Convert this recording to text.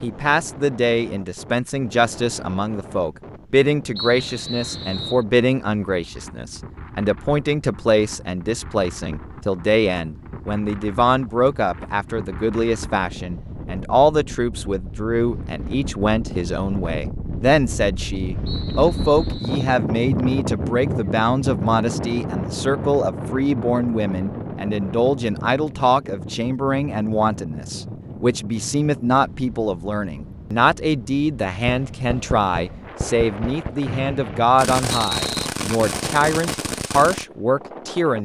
He passed the day in dispensing justice among the folk, bidding to graciousness and forbidding ungraciousness, and appointing to place and displacing, till day end, when the divan broke up after the goodliest fashion, and all the troops withdrew, and each went his own way. Then said she, O folk, ye have made me to break the bounds of modesty and the circle of free-born women, and indulge in idle talk of chambering and wantonness, which beseemeth not people of learning. Not a deed the hand can try, save 'neath the hand of God on high, nor tyrant, harsh work tyranny.